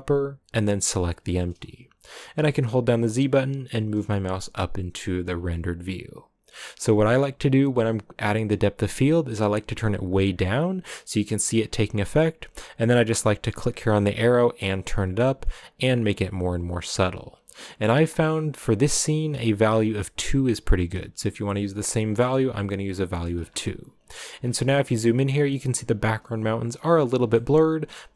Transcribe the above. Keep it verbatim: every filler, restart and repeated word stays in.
and then select the empty. And I can hold down the Z button and move my mouse up into the rendered view. So what I like to do when I'm adding the depth of field is I like to turn it way down so you can see it taking effect, and then I just like to click here on the arrow and turn it up and make it more and more subtle. And I found for this scene a value of two is pretty good. So if you want to use the same value, I'm going to use a value of two. And so now if you zoom in here, you can see the background mountains are a little bit blurred,